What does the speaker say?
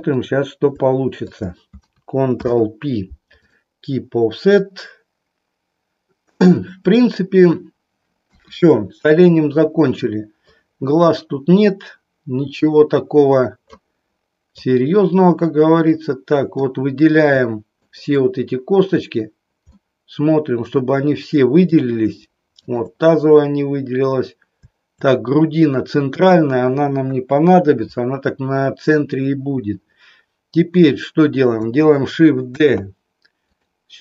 Посмотрим сейчас, что получится. Ctrl-P, Keep Offset. В принципе, все, с оленем закончили. Глаз тут нет, ничего такого серьезного, как говорится. Так, вот выделяем все вот эти косточки. Смотрим, чтобы они все выделились. Вот тазовая не выделилась. Так, грудина центральная, она нам не понадобится. Она так на центре и будет. Теперь что делаем? Делаем Shift-D.